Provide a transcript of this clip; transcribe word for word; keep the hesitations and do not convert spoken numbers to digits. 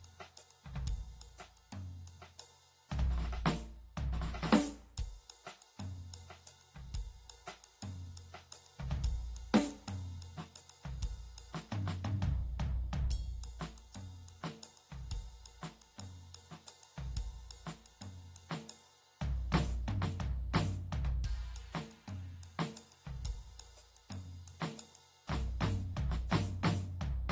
(no speech)